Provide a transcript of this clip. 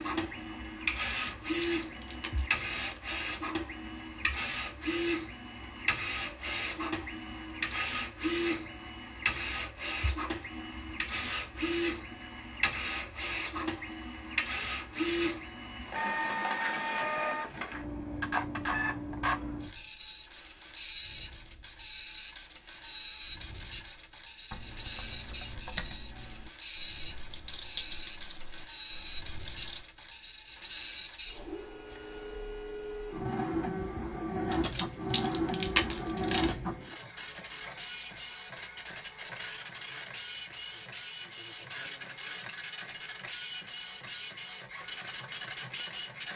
(no speech)